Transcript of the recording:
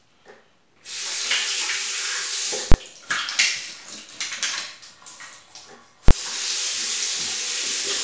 (no speech)